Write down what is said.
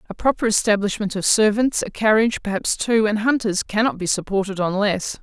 A proper establishment of servants, a carriage, perhaps 2, and hunters cannot be supported on less.